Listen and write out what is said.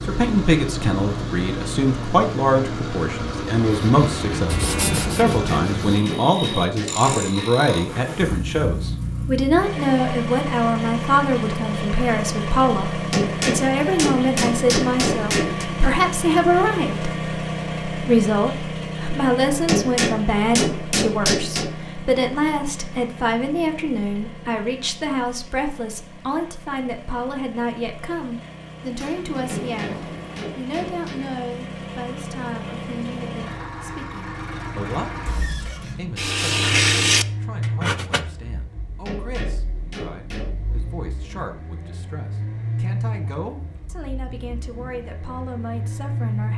Sir Peyton Pigot's kennel of the breed assumed quite large proportions and was most successful, several times winning all the prizes offered in the variety at different shows. We did not know at what hour my father would come from Paris with Paula, and so every moment I said to myself, perhaps they have arrived. Result, my lessons went from bad to worse. But at last, at 5 in the afternoon, I reached the house breathless, only to find that Paula had not yet come. Then turning to us, he added, "You no doubt know by this time of whom you have been speaking." A what? Amos trying hard to understand. "Oh, Chris," he cried, his voice sharp with distress. "Can't I go?" Selena began to worry that Paula might suffer in our